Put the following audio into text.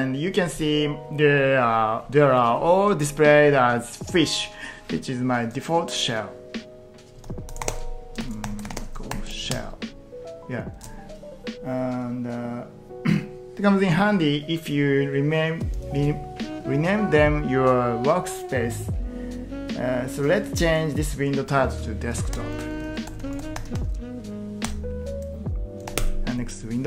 And you can see there are all displayed as fish, which is my default shell. Shell, yeah, and it comes in handy if you rename them your workspace. So let's change this window title to desktop. And next window.